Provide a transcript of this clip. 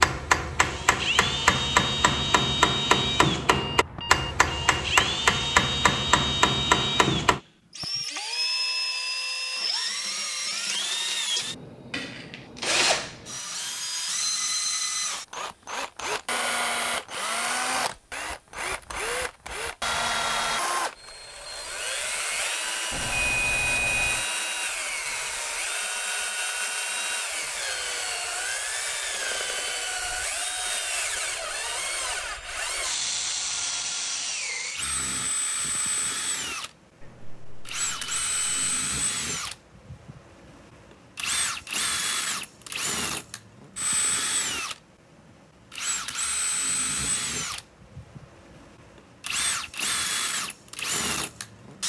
(no speech)